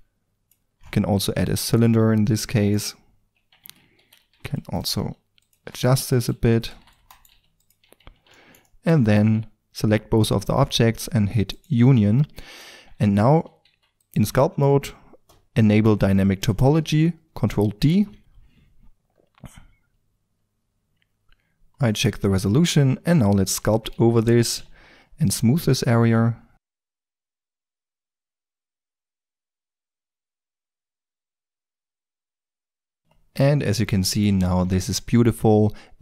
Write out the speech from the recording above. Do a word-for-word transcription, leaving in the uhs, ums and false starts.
Can also add a cylinder in this case. Can also adjust this a bit. And then select both of the objects and hit Union. And now in Sculpt mode, enable Dynamic Topology, Control D. I check the resolution, and now let's sculpt over this and smooth this area. And as you can see, now this is beautiful